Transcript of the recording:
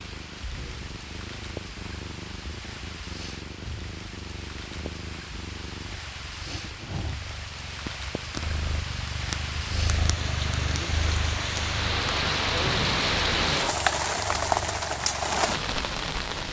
(no speech)